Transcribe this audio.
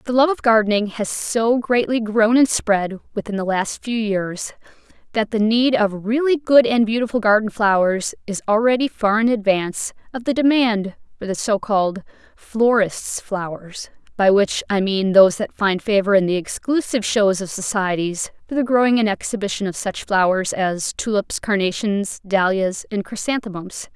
The love of gardening has so greatly grown and spread within the last few years that the need of really good and beautiful garden flowers is already far in advance of the demand for the so-called florists' flowers, by which I mean those that find favor in the exclusive shows of societies for the growing and exhibition of such flowers as tulips, carnations, dahlias, and chrysanthemums.